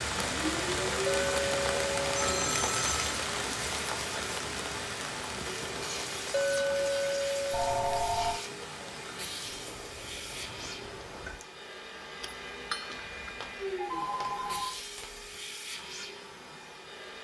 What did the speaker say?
(no speech)